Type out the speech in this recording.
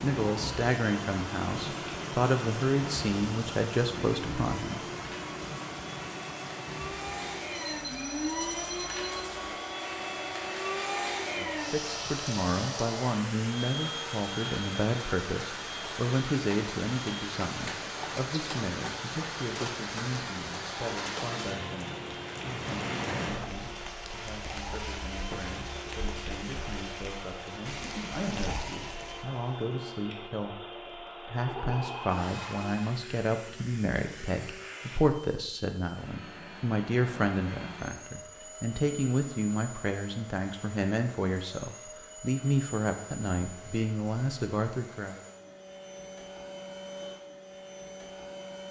Nicholas, staggering from the house, thought of the hurried scene which had just closed upon him. Fixed for tomorrow by one who never faltered in a bad purpose, or lent his aid to any good design. Of his merits he took the addition of new genius spelling far better than ever, not from any pretension to have some purpose in his brain, till the stranger turning spoke up to him. "I am no thief. I won't go to sleep till 5:30, when I must get up to be married. Peg, report this," said Madeline, "to my dear friend and benefactor, and taking with you my prayers and thanks for him and for yourself, leave me forever that night, being the last of Arthur Gray."